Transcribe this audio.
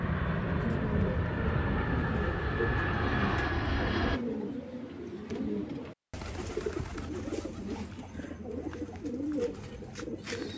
(no speech)